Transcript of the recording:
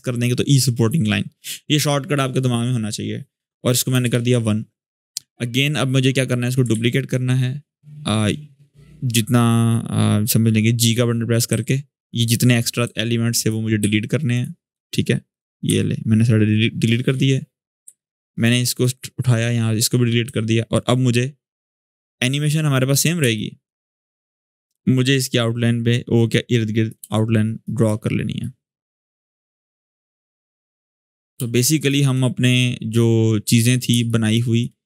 कर देंगे तो ई सपोर्टिंग लाइन, ये शॉर्टकट आपके दिमाग में होना चाहिए। और इसको मैंने कर दिया 1। अगेन अब मुझे क्या करना है, इसको डुप्लीकेट करना है, जितना समझ लेंगे जी का बटन प्रेस करके ये जितने एक्स्ट्रा एलिमेंट्स है वो मुझे डिलीट करने हैं। ठीक है, ये ले मैंने सारे डिलीट कर दिए। मैंने इसको उठाया यहाँ, इसको भी डिलीट कर दिया। और अब मुझे एनिमेशन हमारे पास सेम रहेगी, मुझे इसकी आउटलाइन पे वो क्या इर्द गिर्द आउटलाइन ड्रॉ कर लेनी है। तो बेसिकली हम अपने जो चीज़ें थी बनाई हुई